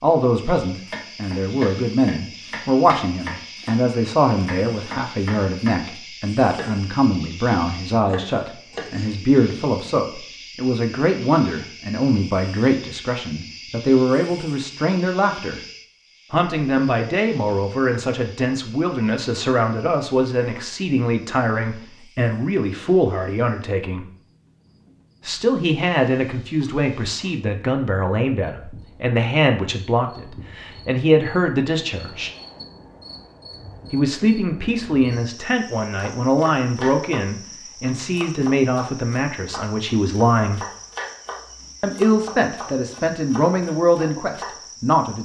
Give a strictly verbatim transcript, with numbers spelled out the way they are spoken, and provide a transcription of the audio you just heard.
All those present, and there were a good many, were watching him, and as they saw him there with half a yard of neck, and that uncommonly brown, his eyes shut, and his beard full of soap, it was a great wonder, and only by great discretion, that they were able to restrain their laughter. Hunting them by day, moreover, in such a dense wilderness as surrounded us, was an exceedingly tiring and really foolhardy undertaking. Still he had, in a confused way, perceived that gun barrel aimed at him, and the hand which had blocked it, and he had heard the discharge. He was sleeping peacefully in his tent one night when a lion broke in and seized and made off with the mattress on which he was lying. "I'm ill spent that is spent in roaming the world in quest, not of